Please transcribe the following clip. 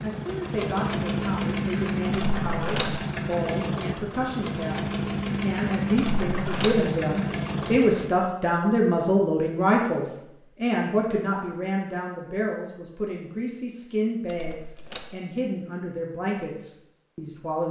As soon as they got to the towers, they demanded powers, balls, and percussion caps, and as these things were given them, they were stuffed down their muzzle-loading rifles, and what could not be rammed down the barrels was put in greasy skin bags and hidden under their blankets while